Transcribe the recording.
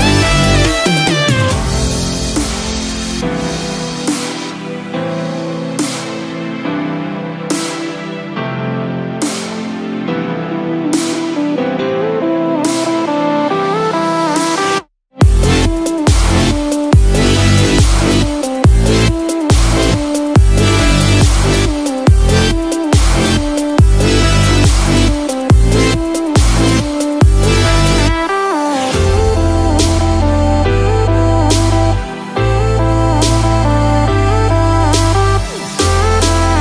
(no speech)